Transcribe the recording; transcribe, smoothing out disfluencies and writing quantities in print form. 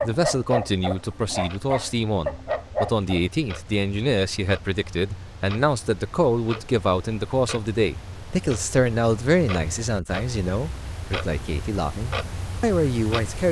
The vessel continued to proceed with all steam on, but on the 18th, the engineer she had predicted announced that the coal would give out in the course of the day. "Pickles turn out very nicey sometimes, you know," replied Katie, laughing. "If I were you, I'd carry